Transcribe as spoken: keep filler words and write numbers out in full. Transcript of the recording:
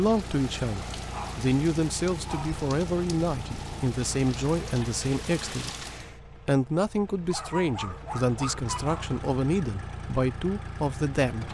belonged to each other. They knew themselves to be forever united in the same joy and the same ecstasy. And nothing could be stranger than this construction of an Eden by two of the damned.